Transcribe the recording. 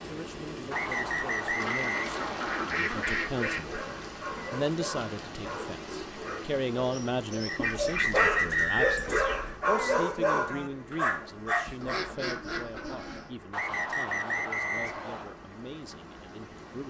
Richmond looked at his clothes for a moment or so, as if he took counsel with them, and then decided to take offense, carrying on imaginary conversations with her in her absence, or sleeping and dreaming dreams in which she never failed to play a part, even if at a time when it was an altogether amazing and incongruous one.